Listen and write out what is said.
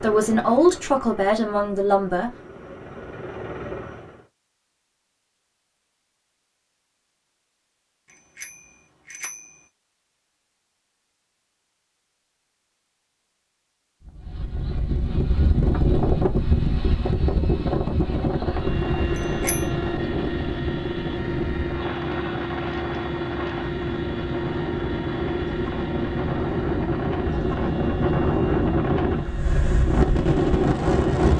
There was an old truckle bed among the lumber.